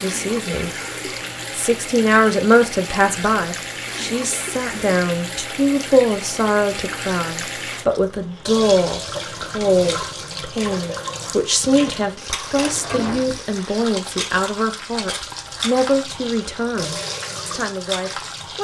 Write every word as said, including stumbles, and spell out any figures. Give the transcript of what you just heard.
this evening. Sixteen hours at most had passed by. She sat down, too full of sorrow to cry, but with a dull, cold pain, which seemed to have pressed the youth and buoyancy out of her heart, never to return. This time of life